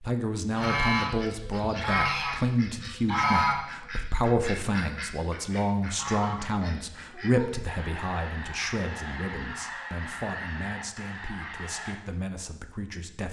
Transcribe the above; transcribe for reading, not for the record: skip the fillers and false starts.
Tiger was now upon the bull's broad back, clinging to the huge neck, with powerful fangs, while its long, strong talons ripped the heavy hide into shreds and ribbons, and fought in mad stampede to escape the menace of the creature's death.